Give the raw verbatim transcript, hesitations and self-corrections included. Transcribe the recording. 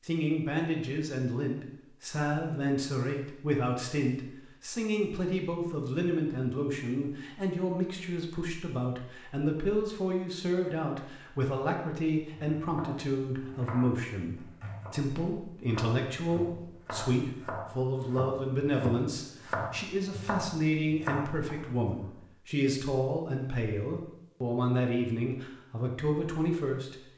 singing bandages and lint, salve and cerate without stint, singing plenty both of liniment and lotion, and your mixtures pushed about, and the pills for you served out, with alacrity and promptitude of motion. Simple, intellectual, sweet, full of love and benevolence, she is a fascinating and perfect woman. She is tall and pale, warm on that evening of October twenty-first,